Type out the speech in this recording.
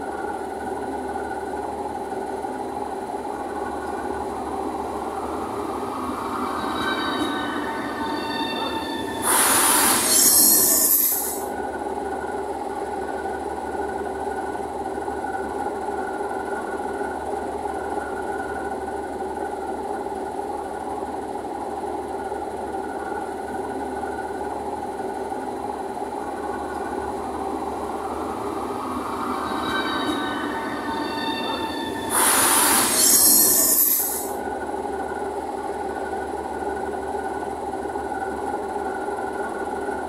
(no speech)